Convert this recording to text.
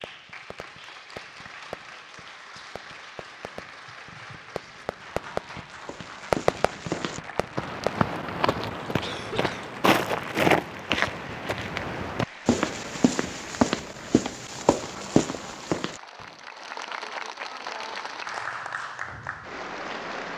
(no speech)